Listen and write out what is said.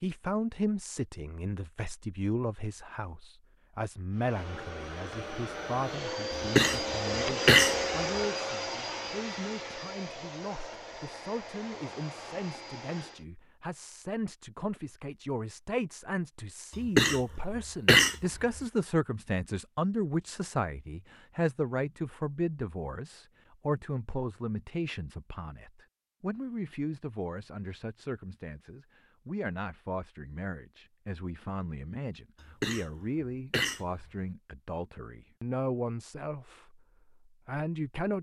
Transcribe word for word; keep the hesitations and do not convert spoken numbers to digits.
he found him sitting in the vestibule of his house, as melancholy as if his father had been upon My lord, sir, there is no time to be lost. The Sultan is incensed against you, has sent to confiscate your estates and to seize your person. Discusses the circumstances under which society has the right to forbid divorce or to impose limitations upon it. When we refuse divorce under such circumstances, we are not fostering marriage, as we fondly imagine. We are really fostering adultery. Know oneself, and you cannot